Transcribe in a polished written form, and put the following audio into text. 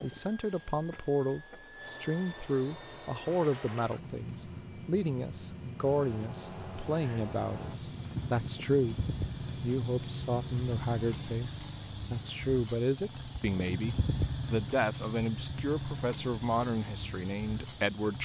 They centered upon the portal, streamed through a horde of the metal things, leading us, guarding us, playing about us. That's true. You hoped to soften their haggard face. That's true, but is it? Maybe. The death of an obscure professor of modern history named Edward